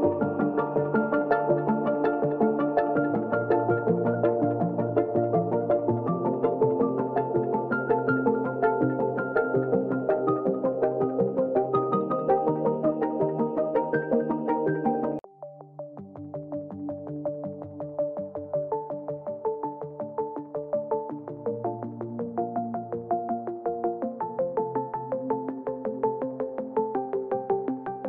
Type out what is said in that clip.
(no speech)